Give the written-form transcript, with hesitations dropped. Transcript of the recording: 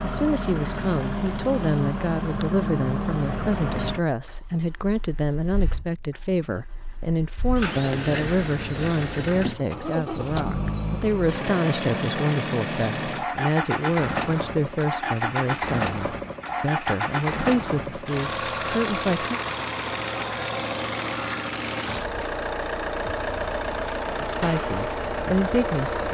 As soon as he was come, he told them that God would deliver them from their present distress, and had granted them an unexpected favor, and informed them that a river should run for their sakes out of the rock. But they were astonished at this wonderful effect, and as it were quenched their thirst by the very sight of it. And were pleased with the food. For it was like spices, and in bigness